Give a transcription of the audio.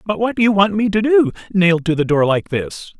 But what do you want me to do? Nailed to the door like this?